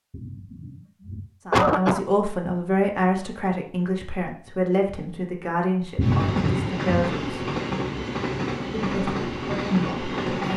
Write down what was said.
Sam was the orphan of a very aristocratic English parents who had left him through the guardianship of distant relatives.